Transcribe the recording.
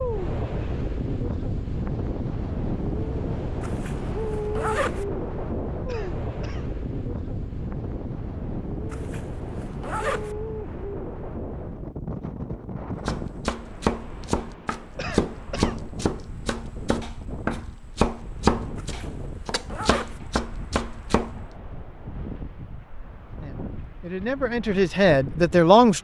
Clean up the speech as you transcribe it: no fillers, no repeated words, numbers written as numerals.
It had never entered his head that their long